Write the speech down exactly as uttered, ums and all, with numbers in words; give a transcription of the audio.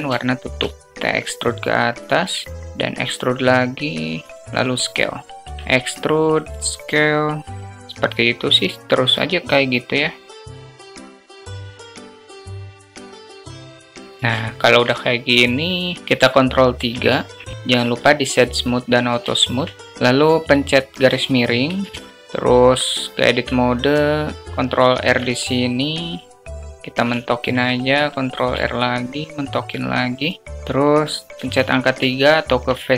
warna tutup. Kita extrude ke atas dan extrude lagi, lalu scale. Extrude, scale, seperti itu sih, terus aja kayak gitu ya. Nah, kalau udah kayak gini, kita kontrol tiga. Jangan lupa di set smooth dan auto smooth. Lalu pencet garis miring. Terus ke edit mode, kontrol R di sini. Kita mentokin aja, kontrol R lagi, mentokin lagi. Terus pencet angka tiga atau ke V